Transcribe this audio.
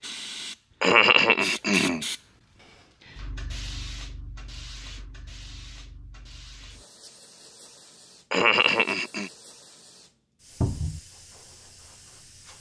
(no speech)